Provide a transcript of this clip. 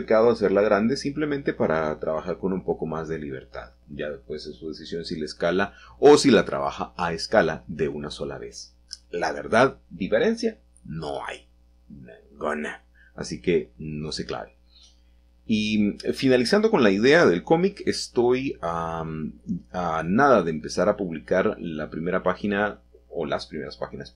hacerla grande simplemente para trabajar con un poco más de libertad. Ya después es su decisión si la escala o si la trabaja a escala de una sola vez. La verdad, diferencia no hay. Ninguna. Así que no se clave. Y finalizando con la idea del cómic, estoy a nada de empezar a publicar la primera página o las primeras páginas